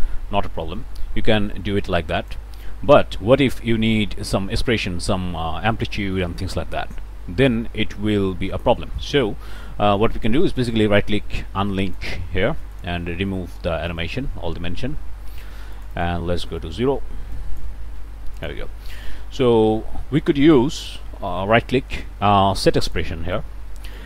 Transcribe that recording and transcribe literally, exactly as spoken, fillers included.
not a problem. You can do it like that. But what if you need some expression, some uh, amplitude and things like that? Then it will be a problem. So uh, what we can do is basically right click, unlink here, and remove the animation, all dimension, and let's go to zero. There we go. So we could use uh, right click, uh, set expression here,